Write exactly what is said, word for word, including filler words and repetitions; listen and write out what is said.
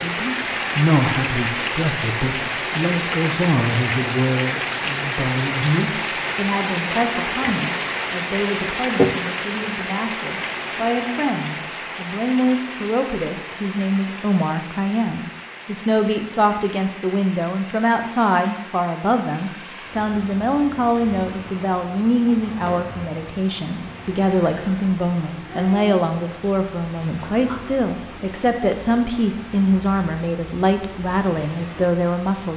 Not how to express it, but life goes on, as it were, by you. It had been pressed upon me, as they were departing from the city of Damascus, by a friend, a blameless chiropodist whose name was Omar Khayyam. The snow beat soft against the window, and from outside, far above them, sounded the melancholy note of the bell ringing in the hour for meditation, together like something boneless, and lay along the floor for a moment quite still, except that some piece in his armor made a light rattling as though there were muscles